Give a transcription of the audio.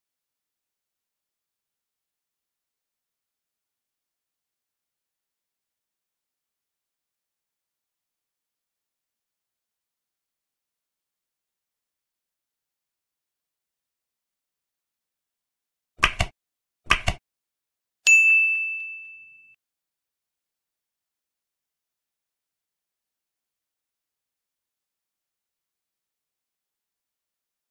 (no speech)